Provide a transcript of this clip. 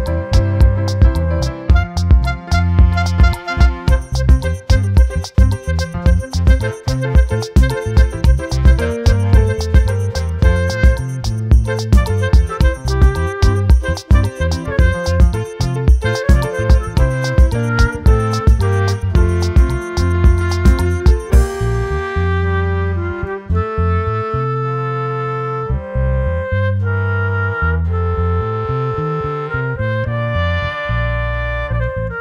(no speech)